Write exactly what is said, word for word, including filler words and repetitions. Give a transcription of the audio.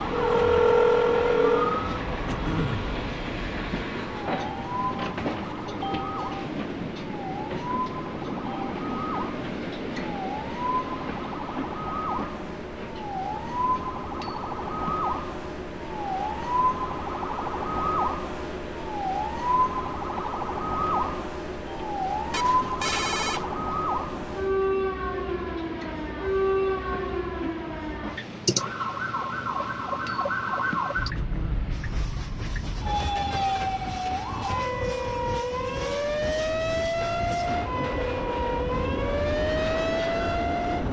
(no speech)